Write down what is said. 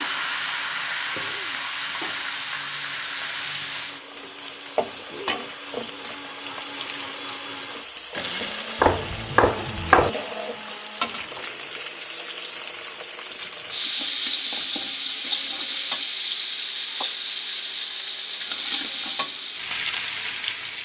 (no speech)